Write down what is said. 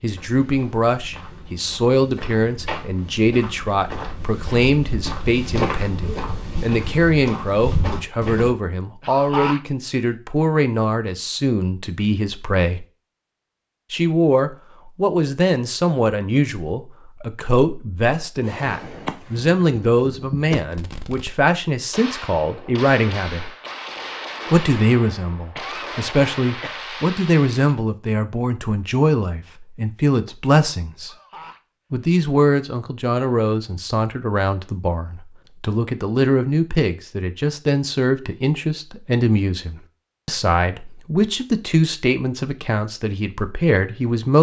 His drooping brush, his soiled appearance, and jaded trot proclaimed his fate impending, and the carrion crow, which hovered over him, already considered poor Reynard as soon to be his prey. She wore, what was then somewhat unusual, a coat, vest, and hat, resembling those of a man, which fashion has since called a riding habit. What do they resemble? Especially, what do they resemble if they are born to enjoy life and feel its blessings? With these words, Uncle John arose and sauntered around to the barn, to look at the litter of new pigs that had just then served to interest and amuse him. Decide which of the two statements of accounts that he had prepared he was most